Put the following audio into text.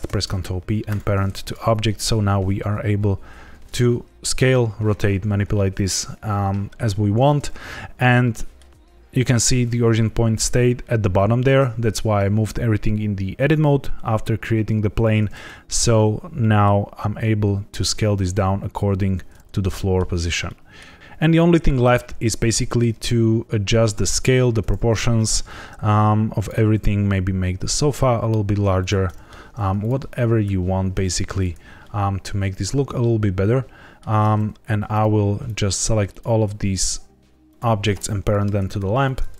press Ctrl P and parent to object. So now we are able to scale, rotate, manipulate this as we want. And you can see the origin point stayed at the bottom there. That's why I moved everything in the edit mode after creating the plane. So now I'm able to scale this down according to the floor position. And the only thing left is basically to adjust the scale, the proportions of everything, maybe make the sofa a little bit larger, whatever you want basically to make this look a little bit better. And I will just select all of these objects and parent them to the lamp